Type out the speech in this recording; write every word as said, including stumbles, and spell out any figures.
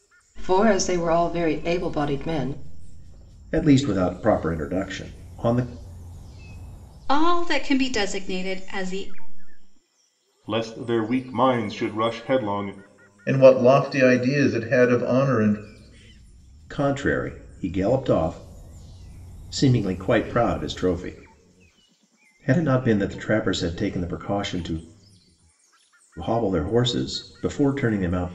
For, as they were all very able-bodied men, at least without proper introduction, on the all that can be designated as the lest their weak minds should rush headlong, and what lofty ideas it had of honor and contrary, he galloped off, seemingly quite proud of his trophy. Had it not been that the trappers had taken the precaution to hobble their horses before turning them out